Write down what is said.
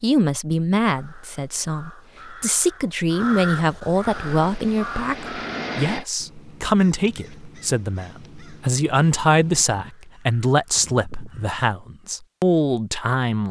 "You must be mad," said some. "To seek a dream when you have all that wealth in your pack?" "Yes, come and take it," said the man, as he untied the sack and let slip the hounds. "Old time